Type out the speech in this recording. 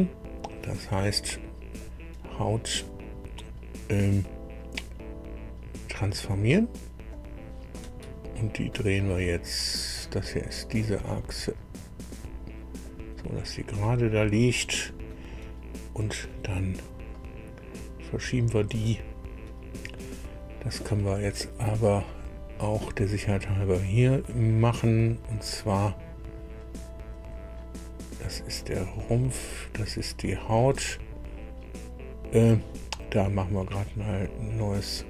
Das heißt Haut transformieren. Und die drehen wir jetzt, das hier ist diese Achse, so dass sie gerade da liegt. Und dann verschieben wir die. Das können wir jetzt aber auch der Sicherheit halber hier machen. Und zwar, das ist der Rumpf, das ist die Haut. Da machen wir gerade mal ein neues